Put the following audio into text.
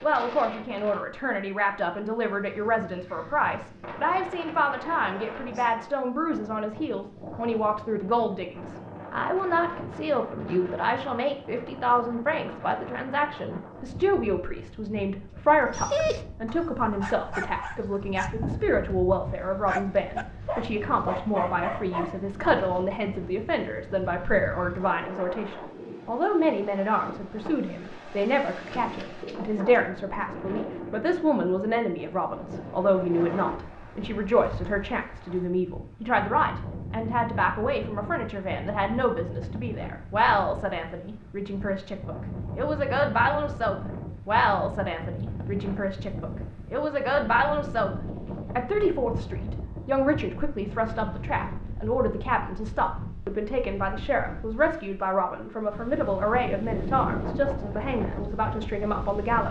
Well, of course, you can't order eternity wrapped up and delivered at your residence for a price, but I have seen Father Time get pretty bad stone bruises on his heels when he walks through the gold diggings. I will not conceal from you that I shall make 50,000 francs by the transaction. This jovial priest was named Friar Tuck, and took upon himself the task of looking after the spiritual welfare of Robin's band, which he accomplished more by a free use of his cudgel on the heads of the offenders than by prayer or divine exhortation. Although many men-at-arms had pursued him, they never could catch him, and his daring surpassed belief. But this woman was an enemy of Robin's, although he knew it not, and she rejoiced at her chance to do him evil. He tried the right, and had to back away from a furniture van that had no business to be there. Well, said Anthony, reaching for his checkbook, it was a good bottle of soap. Well, said Anthony, reaching for his checkbook, it was a good bottle of soap. At 34th Street, young Richard quickly thrust up the trap and ordered the cabin to stop. Who had been taken by the sheriff, was rescued by Robin from a formidable array of men-at-arms just as the hangman was about to string him up on the gallows.